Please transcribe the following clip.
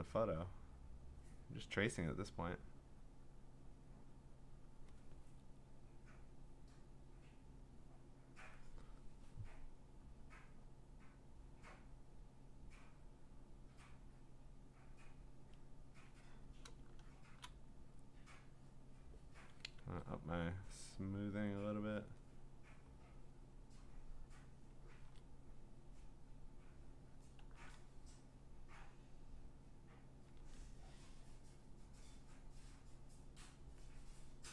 the photo. I'm just tracing it at this point. Up my smoothing a little bit.